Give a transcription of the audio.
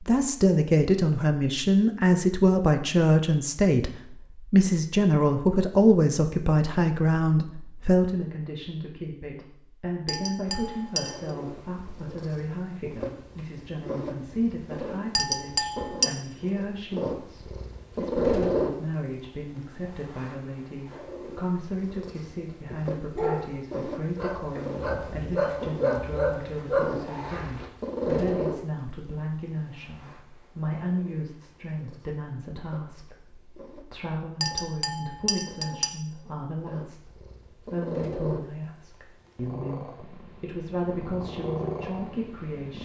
Thus delegated on her mission, as it were by Church and State, Mrs. General, who had always occupied high ground, felt in a condition to keep it, and began by putting herself up at a very high figure. Mrs. General conceded that high privilege, and here she was. His proposal of marriage being accepted by her lady, the commissary took his seat behind the proprieties with great decorum, and Mrs. General drove until the commissary's end, rebellious now to blank inertia. My unused strength demands a task. Travel and toil and full exertion are the last. Only boon I ask. It was rather because she was a chalky creation